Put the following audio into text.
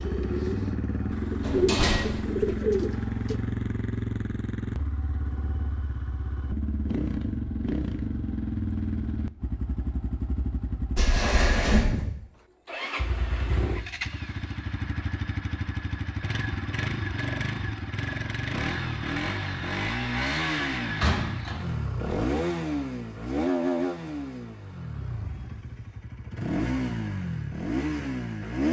(no speech)